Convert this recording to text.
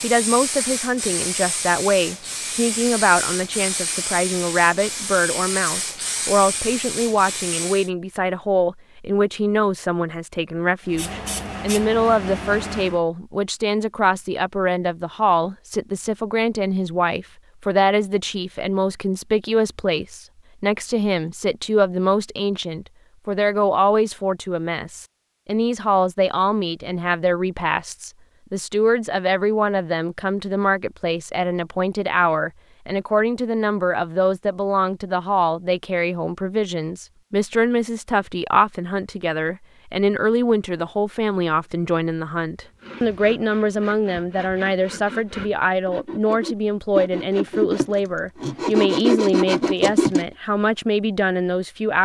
He does most of his hunting in just that way, sneaking about on the chance of surprising a rabbit, bird, or mouse, or else patiently watching and waiting beside a hole in which he knows someone has taken refuge. In the middle of the first table, which stands across the upper end of the hall, sit the Syphogrant and his wife, for that is the chief and most conspicuous place. Next to him sit 2 of the most ancient, for there go always 4 to a mess. In these halls they all meet and have their repasts. The stewards of every one of them come to the marketplace at an appointed hour, and according to the number of those that belong to the hall they carry home provisions. Mr. and Mrs. Tufty often hunt together, and in early winter the whole family often join in the hunt. The great numbers among them that are neither suffered to be idle nor to be employed in any fruitless labor, you may easily make the estimate how much may be done in those few hours